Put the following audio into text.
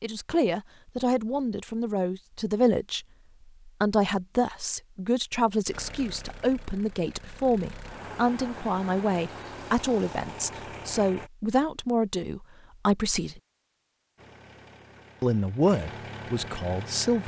It was clear that I had wandered from the road to the village, and I had thus good traveller's excuse to open the gate before me and inquire my way, at all events, so, without more ado, I proceeded. In the wood was called Silver